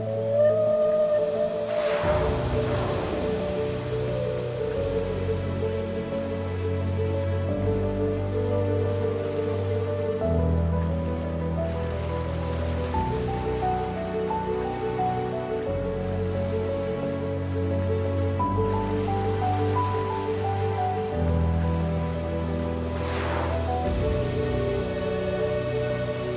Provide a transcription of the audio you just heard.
(no speech)